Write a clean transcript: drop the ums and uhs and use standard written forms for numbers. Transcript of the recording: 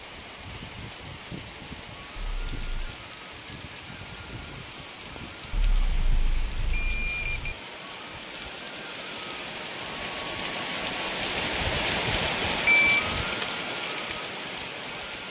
(no speech)